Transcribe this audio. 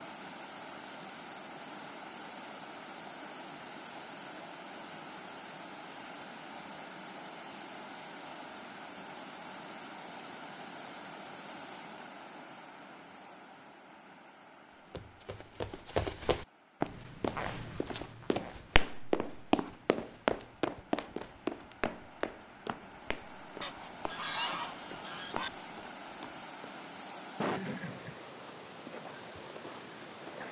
(no speech)